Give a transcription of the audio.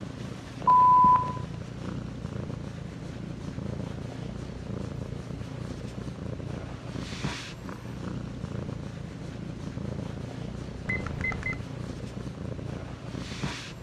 (no speech)